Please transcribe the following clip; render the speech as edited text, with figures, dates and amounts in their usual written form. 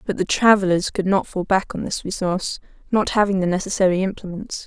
but the travellers could not fall back on this resource, not having the necessary implements.